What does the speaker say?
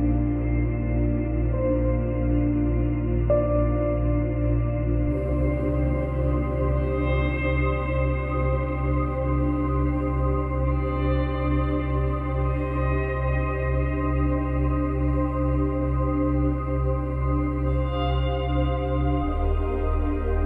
(no speech)